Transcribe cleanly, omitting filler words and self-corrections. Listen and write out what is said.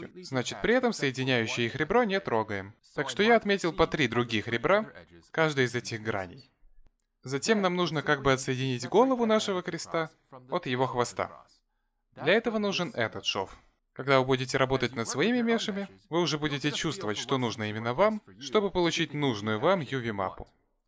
Значит, при этом соединяющее их ребро не трогаем. Так что я отметил по 3 других ребра, каждой из этих граней. Затем нам нужно как бы отсоединить голову нашего креста от его хвоста. Для этого нужен этот шов. Когда вы будете работать над своими мешами, вы уже будете чувствовать, что нужно именно вам, чтобы получить нужную вам UV-мапу.